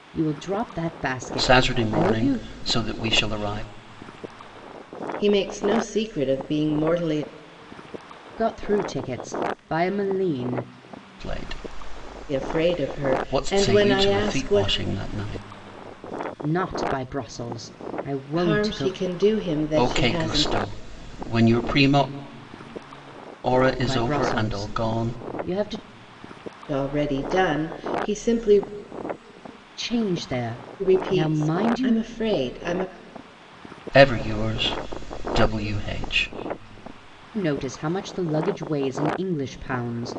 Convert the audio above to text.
You will drop that basket Saturday morning, so that we shall arrive. He makes no secret of being mortally... Got through tickets by a Malene. Played. Afraid of her. What's to say you to the feet washing that night? Not by Brussels. I won't go... she can do him that okay, Gusto. When your primo... Aura is over Brussels. And all gone. You have to... Already done. He simply... Change there. Repeats. Now mind you... I'm afraid. Ever yours, W.H. Notice how much the luggage weighs in English pounds.